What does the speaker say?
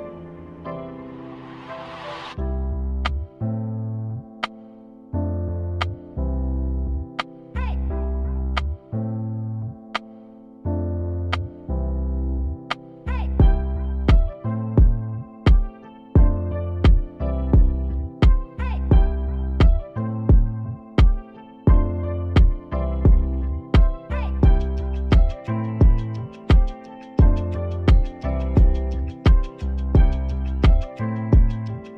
(no speech)